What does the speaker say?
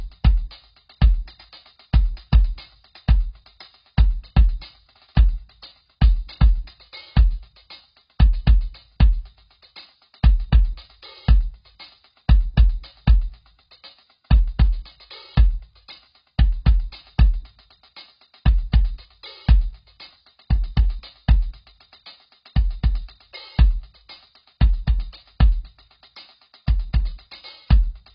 (no speech)